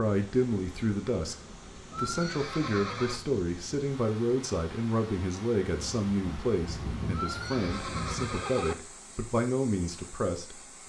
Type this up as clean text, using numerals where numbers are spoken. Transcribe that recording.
eyed dimly through the dusk. The central figure of this story, sitting by the roadside and rubbing his leg at some new place, and his friend, sympathetic, but by no means depressed,